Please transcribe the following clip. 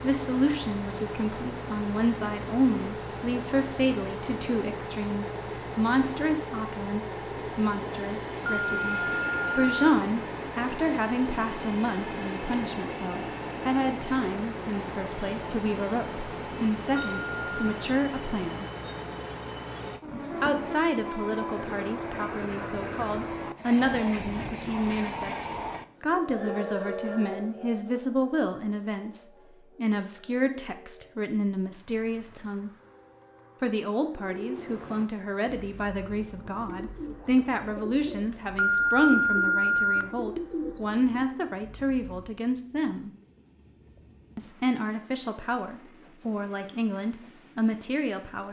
This solution, which is complete on one side only, leads her fatally to two extremes: monstrous opulence, monstrous wretchedness. For Jean, after having passed a month in the punishment cell, had had time, in the first place, to weave a rope, in the second, to mature a plan. Outside of political parties properly so called, another movement became manifest. God delivers over to men his visible will in events, an obscure text written in a mysterious tongue. For the old parties, who clung to heredity by the grace of God, think that revolutions having sprung from the right to revolt, one has the right to revolt against them. An artificial power, or, like England, a material power,